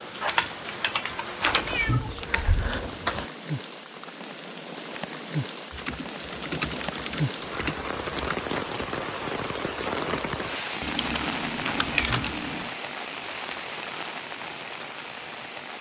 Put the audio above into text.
(no speech)